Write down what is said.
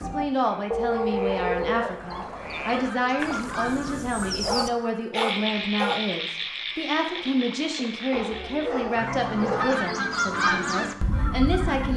Explained all by telling me we are in Africa. I desire you only to tell me if you know where the old lamp now is. The African magician carries it carefully wrapped up in his bosom, said the princess, and this I can